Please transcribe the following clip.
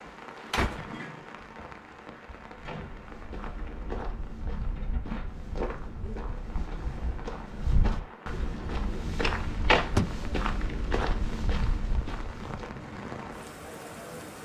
(no speech)